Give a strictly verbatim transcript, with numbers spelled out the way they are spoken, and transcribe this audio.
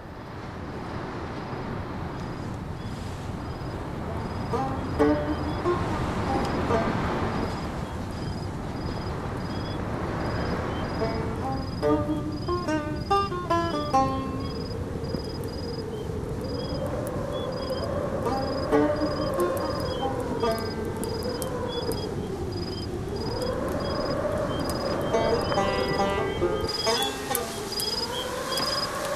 (no speech)